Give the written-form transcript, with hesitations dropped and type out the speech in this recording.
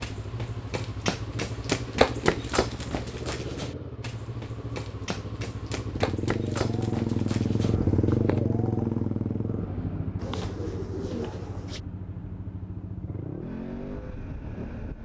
(no speech)